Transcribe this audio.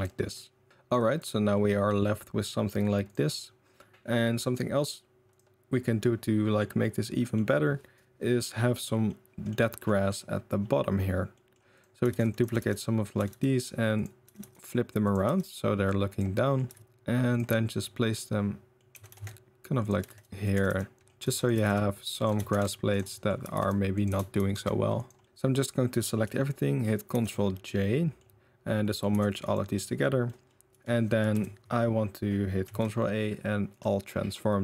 like this. Alright, so now we are left with something like this. And something else we can do to like make this even better is have some dead grass at the bottom here. So we can duplicate some of like these and flip them around so they're looking down, and then just place them kind of like here, just so you have some grass blades that are maybe not doing so well. So I'm just going to select everything, hit Ctrl J, and this will merge all of these together. And then I want to hit Ctrl A and Alt transform